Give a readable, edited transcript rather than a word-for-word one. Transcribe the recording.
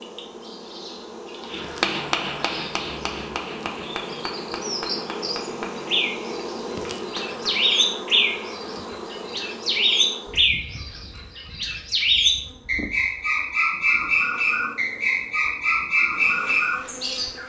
(no speech)